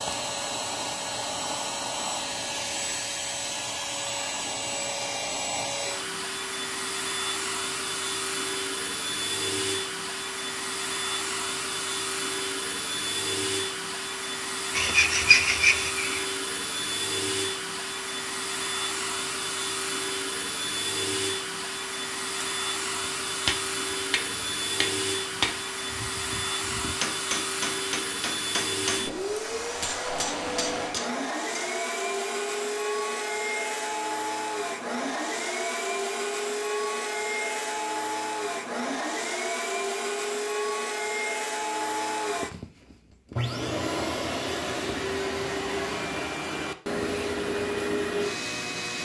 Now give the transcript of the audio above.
(no speech)